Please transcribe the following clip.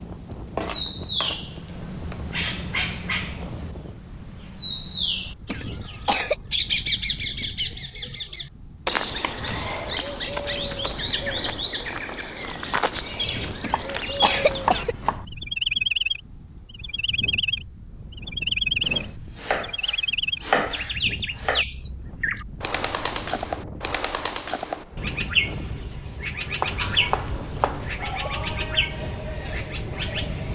(no speech)